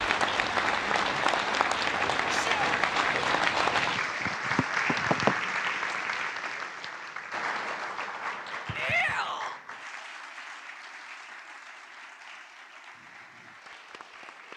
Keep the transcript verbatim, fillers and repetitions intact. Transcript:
(no speech)